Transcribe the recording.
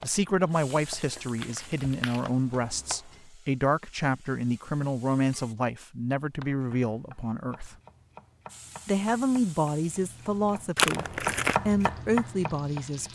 The secret of my wife's history is hidden in our own breasts, a dark chapter in the criminal romance of life, never to be revealed upon earth. The heavenly bodies is philosophy, and the earthly bodies is